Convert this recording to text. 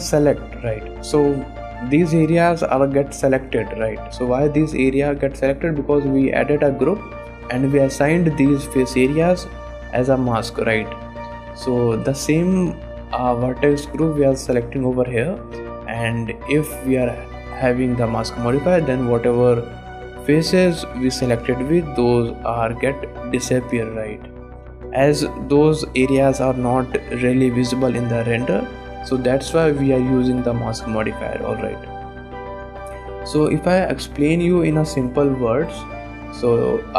select, right? So these areas are get selected, right? So why these area get selected? Because we added a group and we assigned these face areas as a mask, right? So the same vertex group we are selecting over here, and if we are having the mask modifier, then whatever faces we selected with, those are get disappear, right? As those areas are not really visible in the render, so that's why we are using the mask modifier. Alright, so if I explain you in a simple words, so